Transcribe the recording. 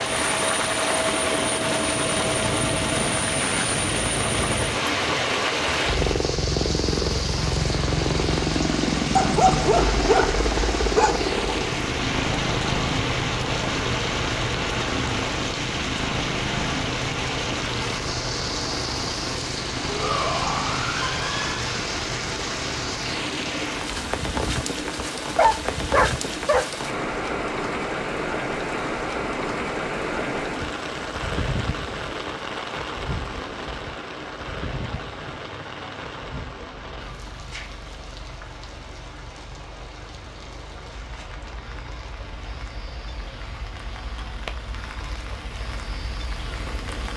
(no speech)